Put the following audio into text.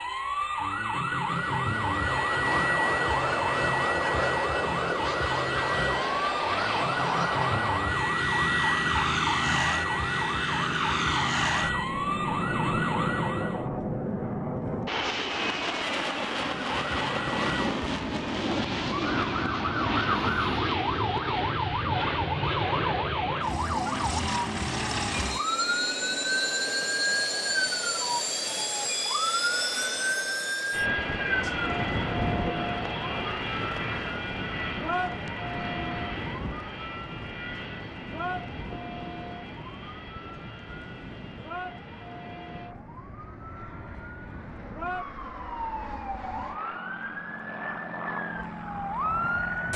(no speech)